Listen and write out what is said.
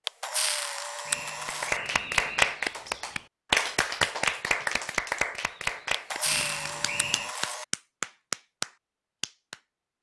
(no speech)